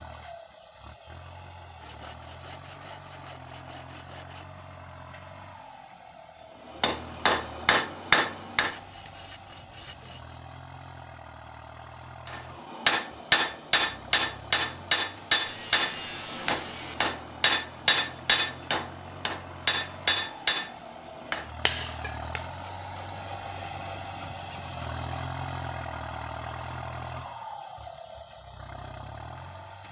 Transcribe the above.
(no speech)